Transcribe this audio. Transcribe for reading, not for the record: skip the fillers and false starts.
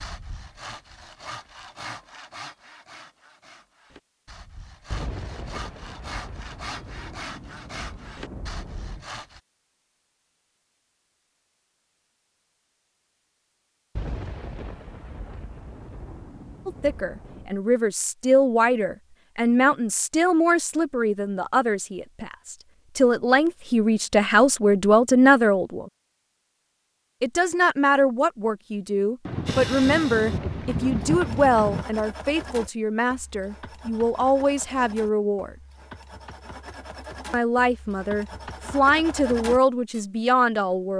Thicker, and rivers still wider, and mountains still more slippery than the others he had passed, till at length he reached a house where dwelt another old woman. "It does not matter what work you do, but remember, if you do it well and are faithful to your master, you will always have your reward." "My life, mother, flying to the world which is beyond all worlds.